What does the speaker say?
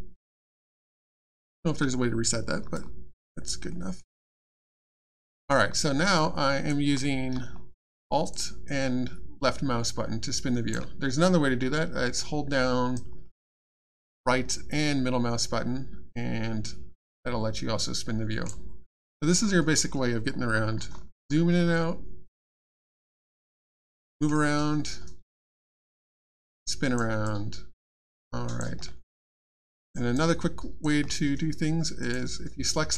I don't know if there's a way to reset that, but that's good enough. All right, so now I am using Alt and left mouse button to spin the view. There's another way to do that. It's hold down right and middle mouse button, and that'll let you also spin the view. So this is your basic way of getting around. Zoom in and out, move around, spin around. All right. And another quick way to do things is if you select